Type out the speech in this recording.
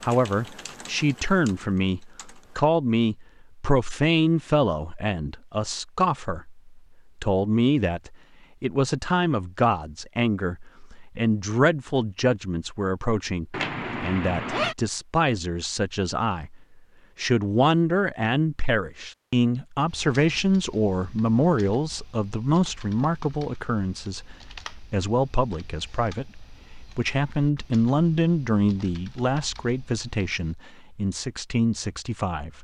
However, she turned from me, called me profane fellow and a scoffer, told me that it was a time of God's anger, and dreadful judgments were approaching, and that despisers such as I should wander and perish, being observations or memorials of the most remarkable occurrences, as well public as private, which happened in London during the last great visitation in 1665.